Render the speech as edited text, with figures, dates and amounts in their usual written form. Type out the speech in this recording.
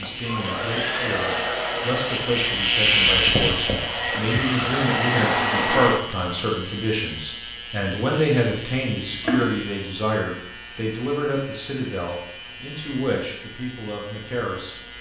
Seeing a great fear, lest the place should be taken by force, made the agreement with them to depart upon certain conditions. And when they had obtained the security they desired, they delivered up the citadel, into which the people of Machaerus